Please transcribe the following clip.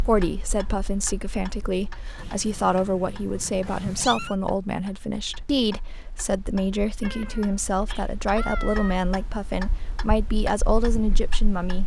"40, said Puffin sycophantically, as he thought over what he would say about himself when the old man had finished. "Indeed," said the Major, thinking to himself that a dried-up little man like Puffin might be as old as an Egyptian mummy.